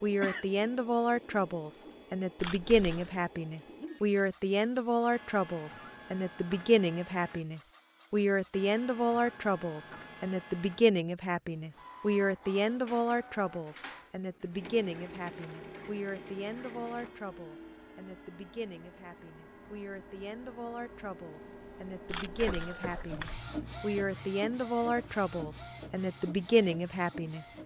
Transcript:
We are at the end of all our troubles, and at the beginning of happiness. We are at the end of all our troubles, and at the beginning of happiness. We are at the end of all our troubles, and at the beginning of happiness. We are at the end of all our troubles, and at the beginning of happiness. We are at the end of all our troubles, and at the beginning of happiness. We are at the end of all our troubles, and at the beginning of happiness. We are at the end of all our troubles, and at the beginning of happiness.